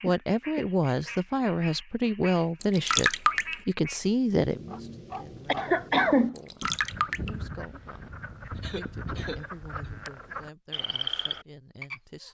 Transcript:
Whatever it was, the fire has pretty well finished it. You can see that it must have been rather full. Who's going on? I think that everyone in the room clamped their eyes shut in anticipation.